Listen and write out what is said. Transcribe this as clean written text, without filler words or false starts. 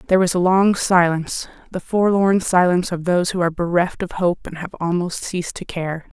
There was a long silence, the forlorn silence of those who are bereft of hope and have almost ceased to care.